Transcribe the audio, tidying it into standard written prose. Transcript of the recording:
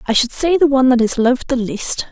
I should say the one that is loved the least.